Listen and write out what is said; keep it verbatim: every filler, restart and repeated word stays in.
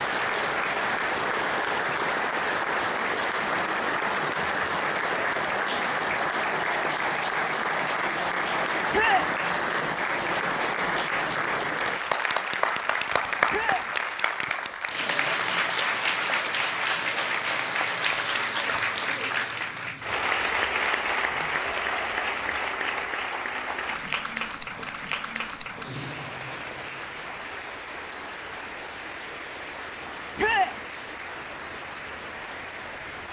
(no speech)